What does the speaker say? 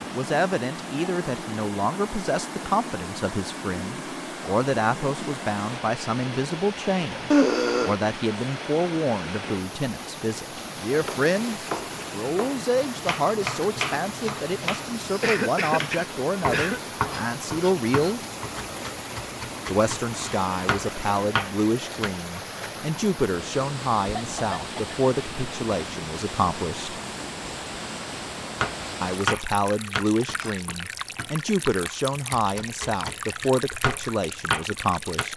was evident either that he no longer possessed the confidence of his friend, or that Athos was bound by some invisible chain, or that he had been forewarned of the lieutenant's visit. "Dear friend, for old age the heart is so expansive that it must encircle one object or another, fancied or real." The western sky was a pallid bluish-green, and Jupiter shone high in the south before the capitulation was accomplished. The sky was a pallid bluish-green, and Jupiter shone high in the south before the capitulation was accomplished.